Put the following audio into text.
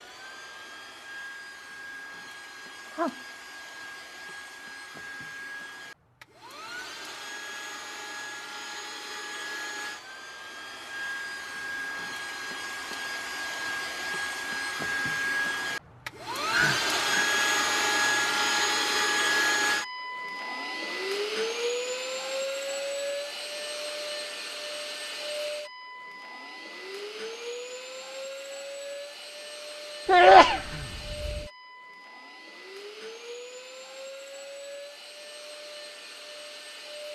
Huh.